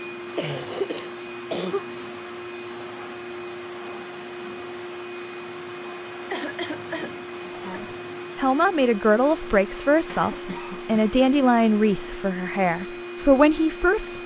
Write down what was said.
Helma made a girdle of brakes for herself and a dandelion wreath for her hair, for when he first